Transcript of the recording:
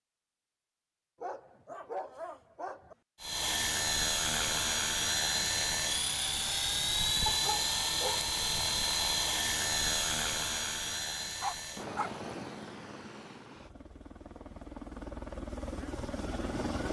(no speech)